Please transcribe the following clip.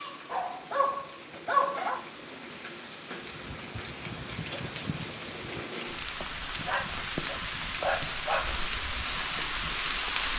(no speech)